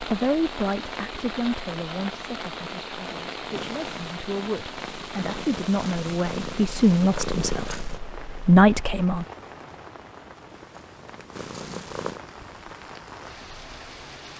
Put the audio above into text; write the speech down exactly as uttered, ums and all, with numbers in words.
A very bright, active young tailor wanted to set off on his travels, which led him into a wood, and as he did not know the way, he soon lost himself. Night came on.